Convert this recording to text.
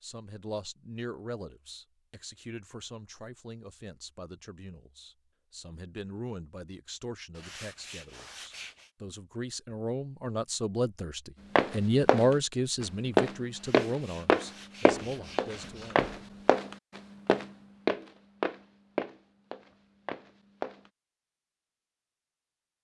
Some had lost near relatives, executed for some trifling offense by the tribunals. Some had been ruined by the extortion of the tax gatherers. Those of Greece and Rome are not so bloodthirsty, and yet Mars gives as many victories to the Roman arms as Moloch does to ours.